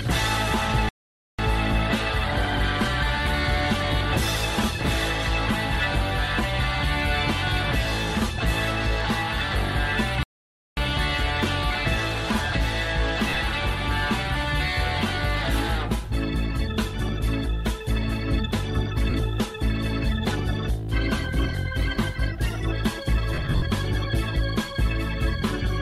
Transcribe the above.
(no speech)